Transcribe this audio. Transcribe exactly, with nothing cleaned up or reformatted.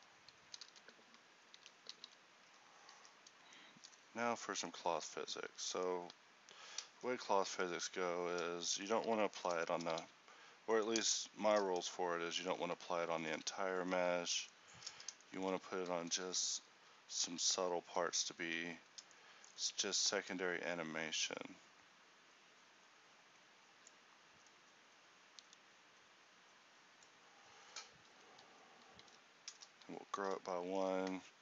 Now for some cloth physics. So the way cloth physics go is you don't want to apply it on the, or at least my rules for it is you don't want to apply it on the entire mesh. You want to put it on just some subtle parts to be it's just secondary animation. And we'll grow it by one,